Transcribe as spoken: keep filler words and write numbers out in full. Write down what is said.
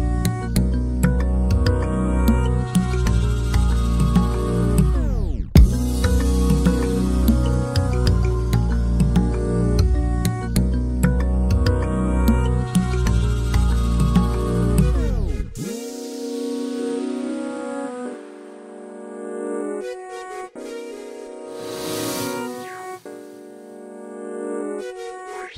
(no speech)